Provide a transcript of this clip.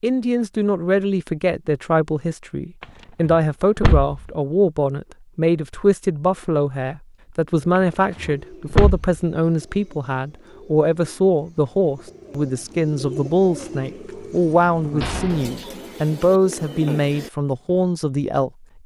Indians do not readily forget their tribal history, and I have photographed a war bonnet made of twisted buffalo hair that was manufactured before the present owner's people had or ever saw the horse, with the skins of the bull snake all wound with sinew, and bows have been made from the horns of the elk